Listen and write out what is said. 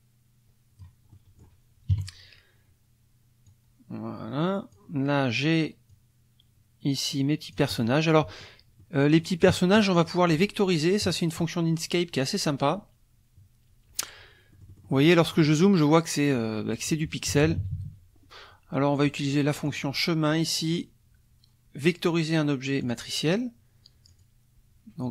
Voilà. Là, j'ai ici mes petits personnages. Alors, les petits personnages, on va pouvoir les vectoriser. Ça, c'est une fonction d'Inkscape qui est assez sympa. Vous voyez, lorsque je zoome, je vois que c'est du pixel. Alors, on va utiliser la fonction chemin ici. Vectoriser un objet matriciel.